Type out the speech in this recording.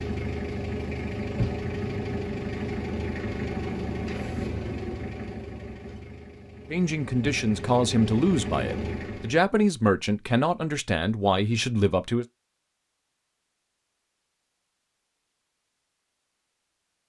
Changing conditions cause him to lose by it. The Japanese merchant cannot understand why he should live up to his